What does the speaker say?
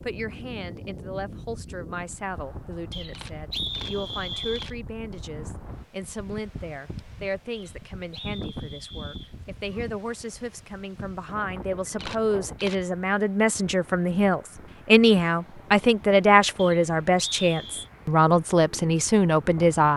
"Put your hand into the left holster of my saddle," the lieutenant said. "You will find 2 or 3 bandages and some lint there. They are things that come in handy for this work. If they hear the horse's hoofs coming from behind, they will suppose it is a mounted messenger from the hills. Anyhow, I think that a dash for it is our best chance." Ronald's lips, and he soon opened his eyes.